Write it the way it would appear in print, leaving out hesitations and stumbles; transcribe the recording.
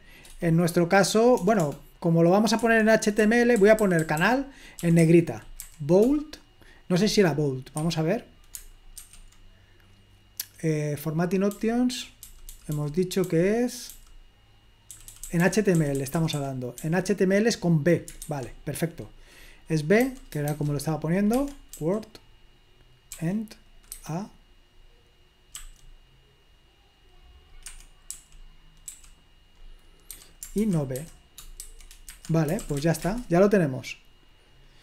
En nuestro caso, bueno, como lo vamos a poner en HTML, voy a poner canal en negrita. Bold. No sé si era bold. Vamos a ver. Formatting options. Hemos dicho que es en HTML, estamos hablando. En HTML es con B. Vale, perfecto. Es B, que era como lo estaba poniendo. Word. End. A. Y no B. Vale, pues ya está. Ya lo tenemos.